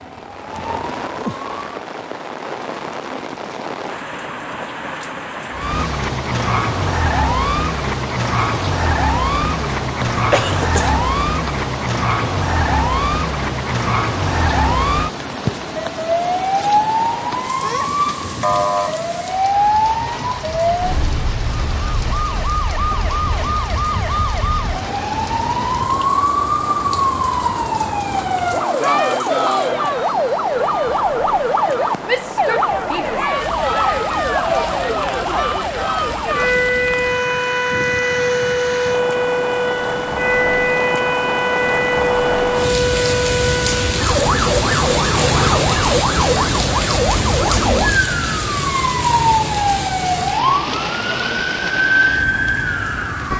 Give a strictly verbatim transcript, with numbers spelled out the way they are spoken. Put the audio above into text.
(no speech)